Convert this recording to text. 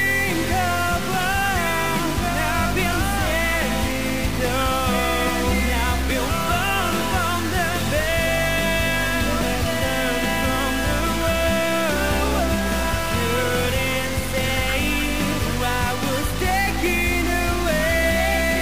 (no speech)